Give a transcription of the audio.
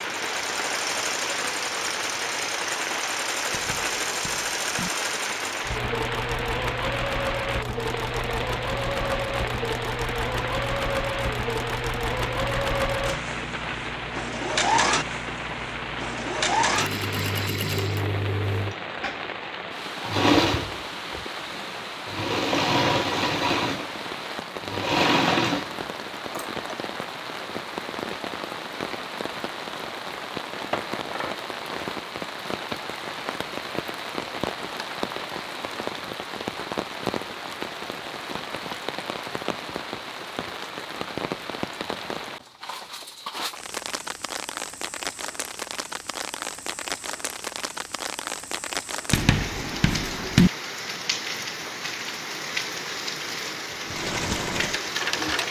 (no speech)